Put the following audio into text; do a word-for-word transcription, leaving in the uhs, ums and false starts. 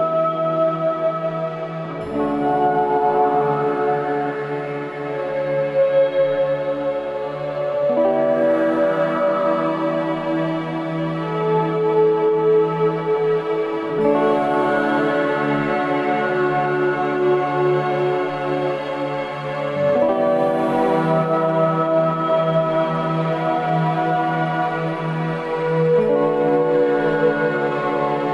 (no speech)